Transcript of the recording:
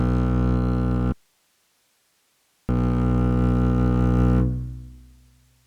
(no speech)